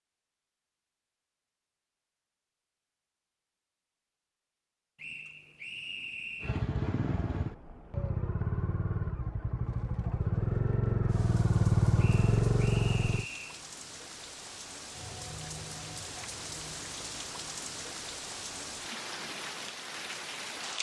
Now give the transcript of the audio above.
(no speech)